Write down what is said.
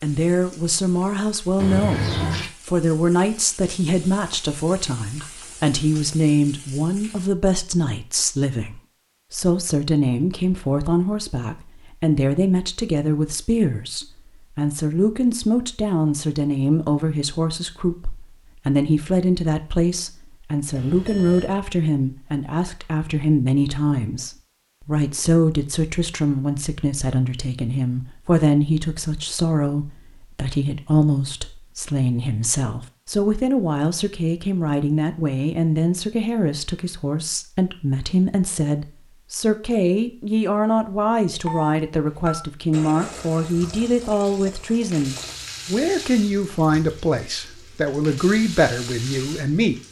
And there was Sir Marhaus well known, for there were knights that he had matched aforetime, and he was named one of the best knights living. So Sir Daname came forth on horseback, and there they met together with spears. And Sir Lucan smote down Sir Daname over his horse's croup, and then he fled into that place, and Sir Lucan rode after him, and asked after him many times. Right so did Sir Tristram when sickness had undertaken him, for then he took such sorrow that he had almost slain himself. So within a while Sir Kay came riding that way, and then Sir Gaheris took his horse and met him and said, Sir Kay, ye are not wise to ride at the request of King Mark, for he dealeth all with treason. Where can you find a place that will agree better with you and me?